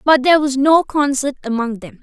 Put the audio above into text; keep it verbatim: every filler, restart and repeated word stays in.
but there was no concert among them.